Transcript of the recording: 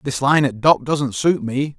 This line at dock doesn't suit me.